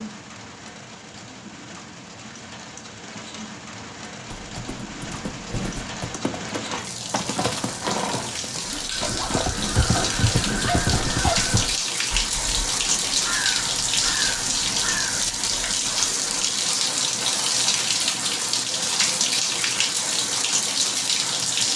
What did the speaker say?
(no speech)